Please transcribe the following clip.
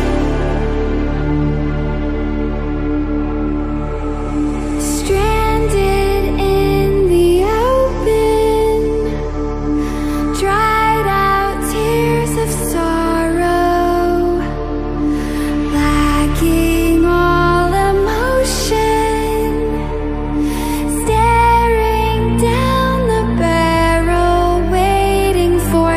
(no speech)